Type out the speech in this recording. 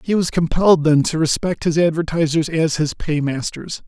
He was compelled then to respect his advertisers as his paymasters.